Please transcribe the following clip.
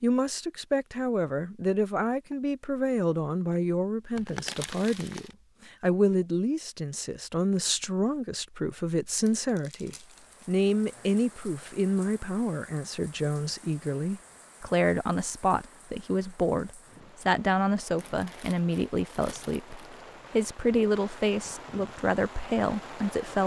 You must expect, however, that if I can be prevailed on by your repentance to pardon you, I will at least insist on the strongest proof of its sincerity." "Name any proof in my power," answered Jones eagerly. Declared on the spot that he was bored, sat down on the sofa, and immediately fell asleep. His pretty little face looked rather pale as it fell